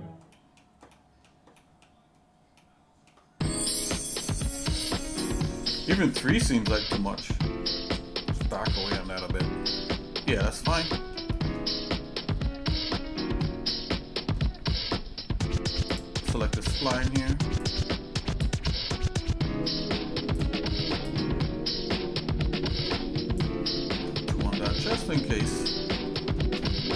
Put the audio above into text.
Even 3 seems like too much. Let's back away on that a bit. Yeah, that's fine. Select the spline here. Just in case.